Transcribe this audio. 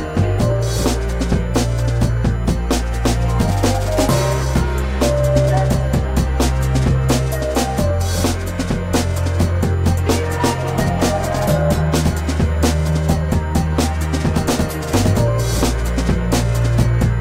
(no speech)